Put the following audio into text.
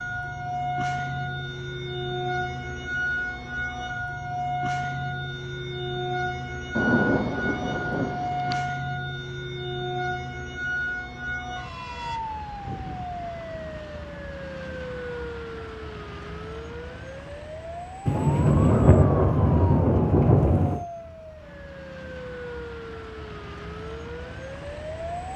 (no speech)